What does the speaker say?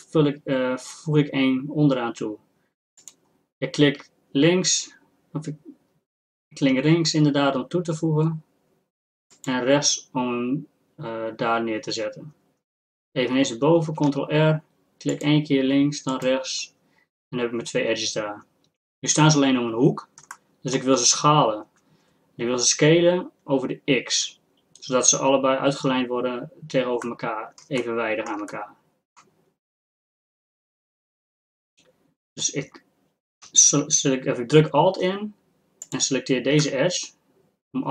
voeg ik 1 onderaan toe. Ik klik links, of ik klik links inderdaad om toe te voegen. En rechts om daar neer te zetten. Eveneens erboven, Ctrl-R, klik 1 keer links, dan rechts. En dan heb ik mijn 2 edges daar. Nu staan ze alleen om een hoek, dus ik wil ze schalen. Ik wil ze scalen over de X, zodat ze allebei uitgelijnd worden tegenover elkaar, evenwijdig aan elkaar. Dus ik druk Alt in en selecteer deze edge.